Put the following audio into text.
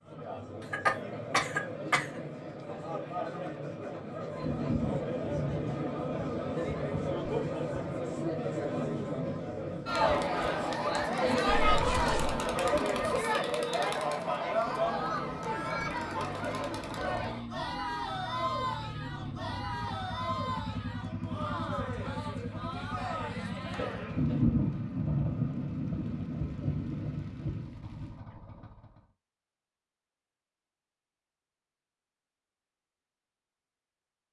(no speech)